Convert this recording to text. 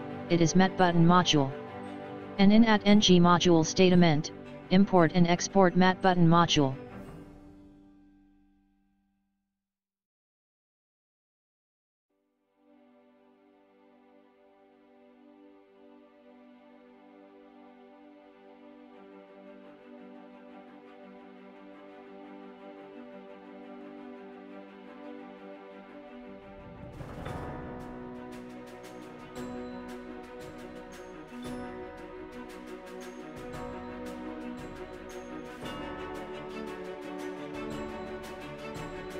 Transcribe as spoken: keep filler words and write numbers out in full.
it is met button module. An inat ng module statement, import and export mat button module.